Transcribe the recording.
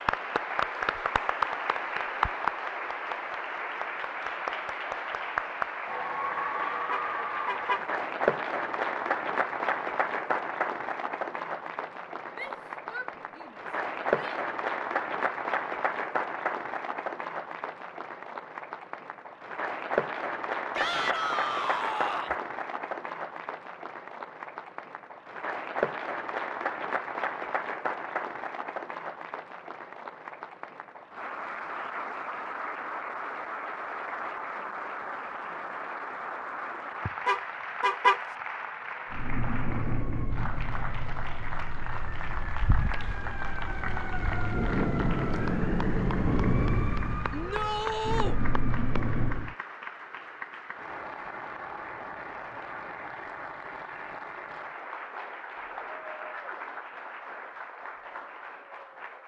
(no speech)